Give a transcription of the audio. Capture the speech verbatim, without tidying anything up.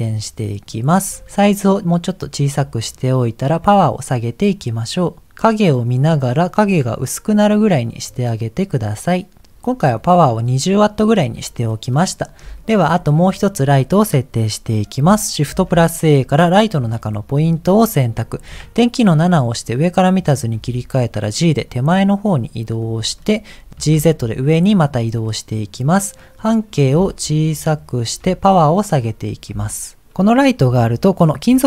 転していきます。サイズをもうちょっと小さくしておいたらパワーを下げていきましょう。影を見ながら影が薄くなるぐらいにしてあげてください。今回はパワーをにじゅうワットぐらいにしておきました。ではあともう一つライトを設定していきます。シフトプラス A からライトの中のポイントを選択。点キーのななを押して上から見た図に切り替えたら G で手前の方に移動して ジーゼット で上にまた移動していきます。半径を小さくしてパワーを下げていきます。このライトがあるとこの金属